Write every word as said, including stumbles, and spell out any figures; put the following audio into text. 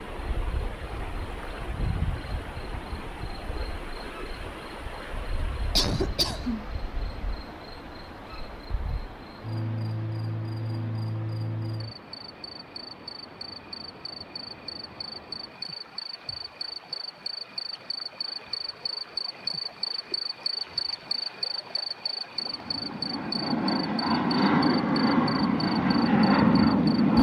(no speech)